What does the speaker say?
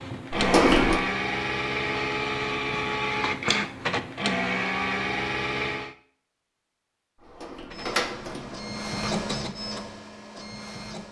(no speech)